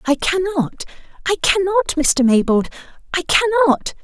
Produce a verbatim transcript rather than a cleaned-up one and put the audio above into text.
I cannot. I cannot, Mister Maybold. I cannot.